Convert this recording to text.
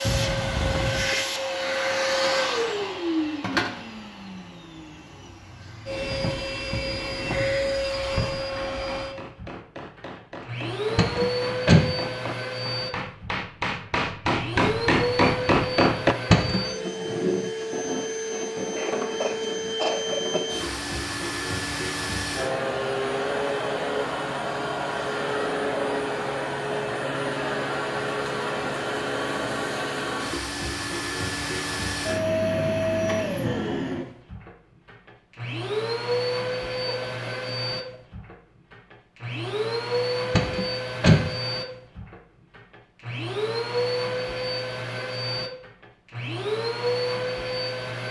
(no speech)